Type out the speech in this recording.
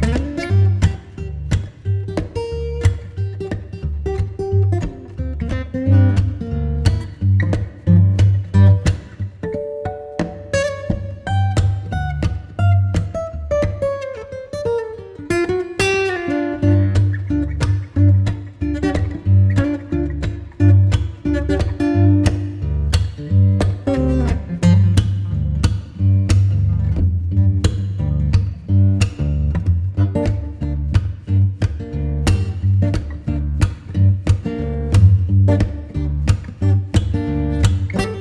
(no speech)